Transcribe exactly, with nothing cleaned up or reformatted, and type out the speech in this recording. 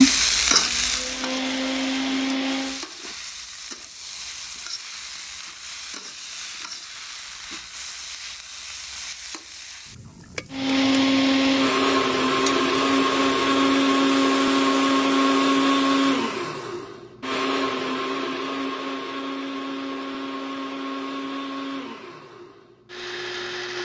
(no speech)